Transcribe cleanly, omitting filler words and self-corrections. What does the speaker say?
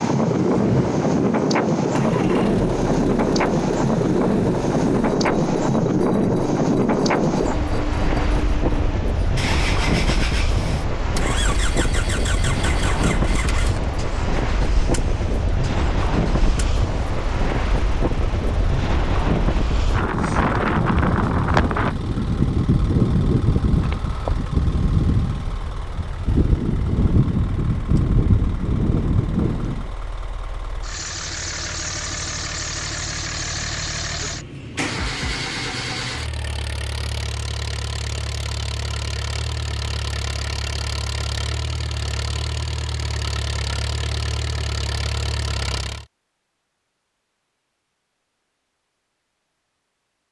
(no speech)